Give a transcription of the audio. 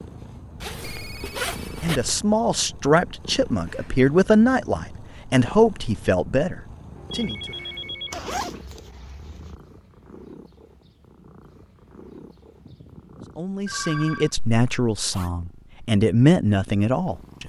And a small striped chipmunk appeared with a nightlight and hoped he felt better. Timmy took it. It was only singing its natural song, and it meant nothing at all.